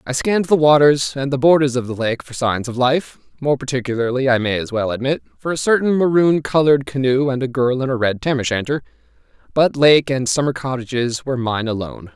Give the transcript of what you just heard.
I scanned the waters and the borders of the lake for signs of life, more particularly, I may as well admit, for a certain maroon-colored canoe and a girl in a red tam o' shanter, but lake and summer cottages were mine alone.